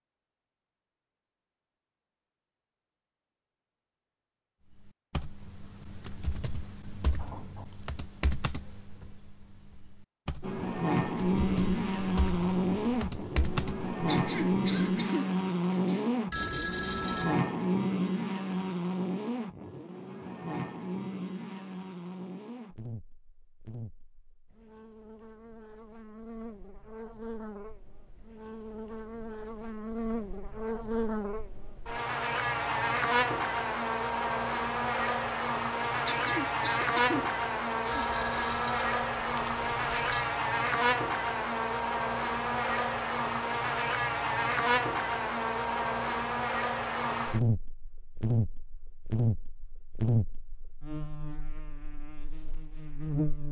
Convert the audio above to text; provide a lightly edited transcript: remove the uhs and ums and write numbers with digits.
(no speech)